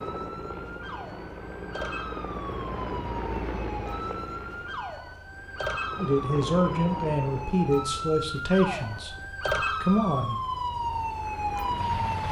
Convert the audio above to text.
His urgent and repeated solicitations. Come on.